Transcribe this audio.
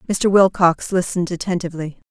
Mr. Wilcox listened attentively.